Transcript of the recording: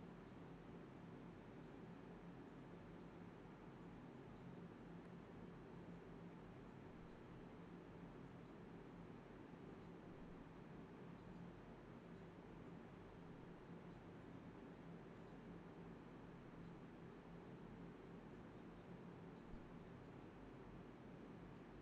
(no speech)